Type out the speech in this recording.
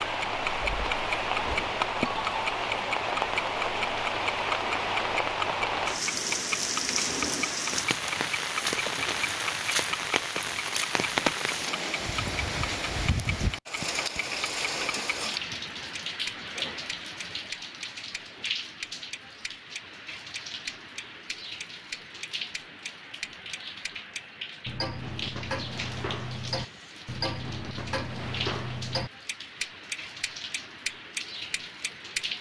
(no speech)